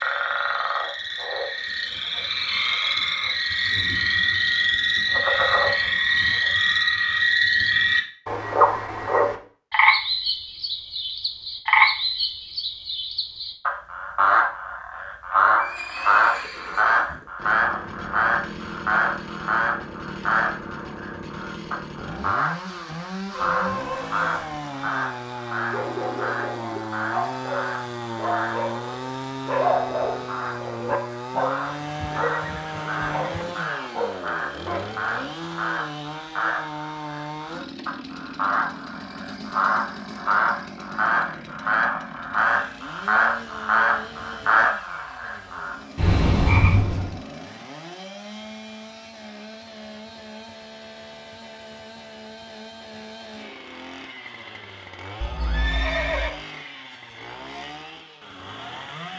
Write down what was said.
(no speech)